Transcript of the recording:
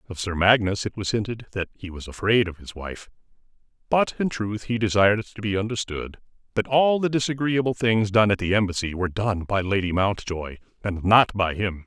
Of Sir Magnus it was hinted that he was afraid of his wife. But in truth he desired it to be understood that all the disagreeable things done at the embassy were done by Lady Mountjoy, and not by him.